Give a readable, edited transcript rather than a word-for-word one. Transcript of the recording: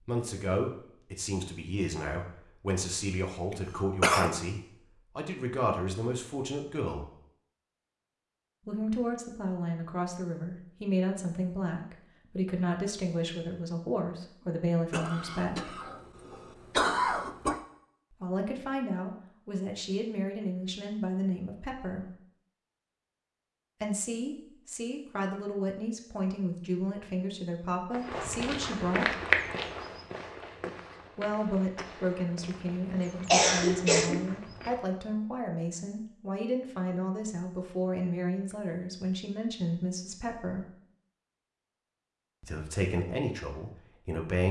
Months ago, it seems to be years now, when Cecilia Holt had caught your fancy, I did regard her as the most fortunate girl. Looking towards the plowland across the river, he made out something black, but he could not distinguish whether it was a horse or the bailiff on horseback. All I could find out was that she had married an Englishman by the name of Pepper. And see, cried the little Whitneys, pointing with jubilant fingers to their papa. See what she brought? Well, but, broke in Mr. Kinney, unable to keep silence any longer, I'd like to inquire, Mason, why you didn't find all this out before in Marian's letters when she mentioned Mrs. Pepper. To have taken any trouble in obeying